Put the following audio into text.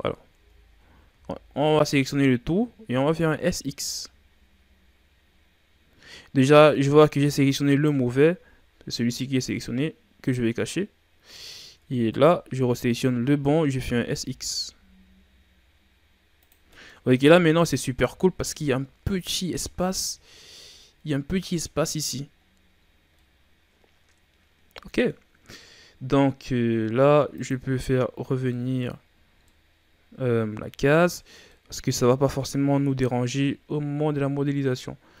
Voilà. On va sélectionner le tout et on va faire un SX. Déjà, je vois que j'ai sélectionné le mauvais. C'est celui-ci qui est sélectionné, que je vais cacher. Et là, je resélectionne le bon, je fais un SX. Ok, là maintenant c'est super cool parce qu'il y a un petit espace. Il y a un petit espace ici. Ok. Donc là, je peux faire revenir la case parce que ça va pas forcément nous déranger au moment de la modélisation.